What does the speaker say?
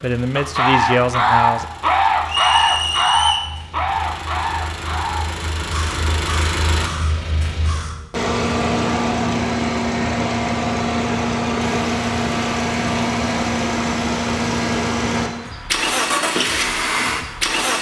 But in the midst of these yells and howls,